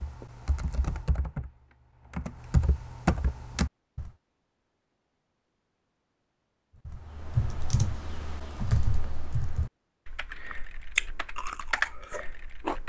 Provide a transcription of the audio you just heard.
(no speech)